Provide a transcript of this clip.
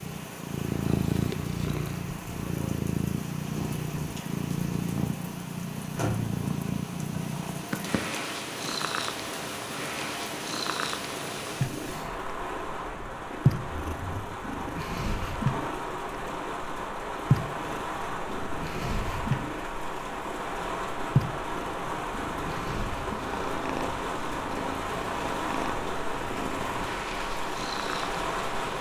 (no speech)